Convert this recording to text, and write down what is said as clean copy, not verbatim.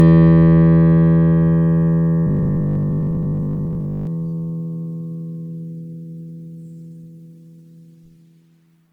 (no speech)